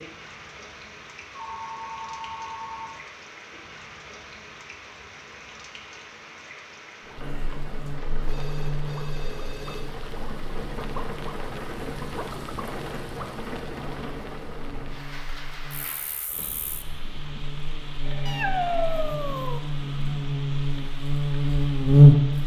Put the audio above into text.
(no speech)